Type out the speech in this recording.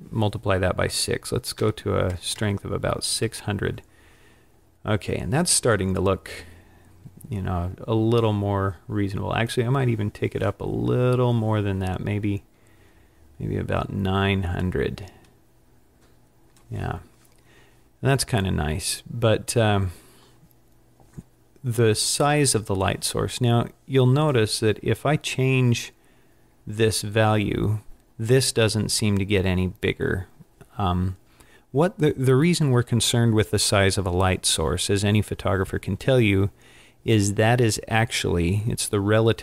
multiply that by 6. Let's go to a strength of about 600. Okay, and that's starting to look, you know, a little more reasonable. Actually, I might even take it up a little more than that. Maybe about 900. Yeah, that's kind of nice. But the size of the light source. Now, you'll notice that if I change this value, this doesn't seem to get any bigger. The reason we're concerned with the size of a light source, as any photographer can tell you, is that is actually, it's the relative